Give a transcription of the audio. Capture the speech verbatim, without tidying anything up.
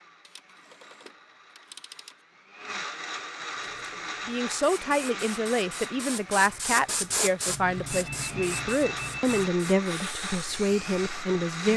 being so tightly interlaced that even the glass cat could scarcely find a place to squeeze through. Hammond endeavored to persuade him and was very